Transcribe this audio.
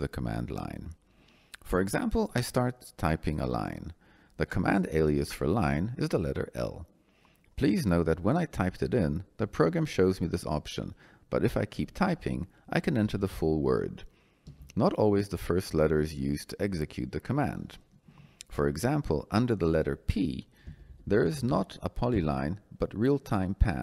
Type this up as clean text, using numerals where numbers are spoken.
the command line. For example, I start typing a line. The command alias for line is the letter L. Please know that when I typed it in, the program shows me this option, but if I keep typing, I can enter the full word. Not always the first letter is used to execute the command. For example, under the letter P, there is not a polyline, but real-time path.